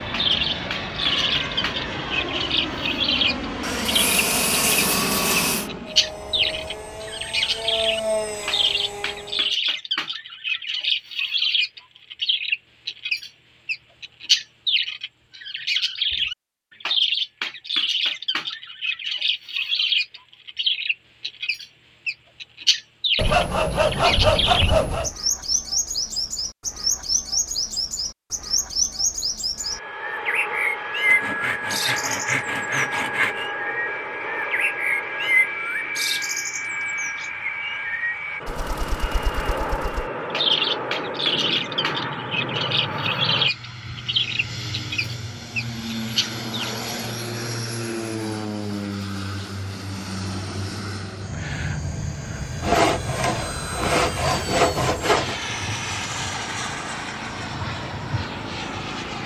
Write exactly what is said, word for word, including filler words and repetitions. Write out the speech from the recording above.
(no speech)